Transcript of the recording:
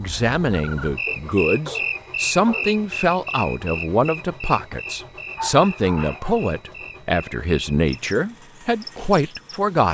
Examining the goods, something fell out of one of the pockets, something the poet, after his nature, had quite forgotten.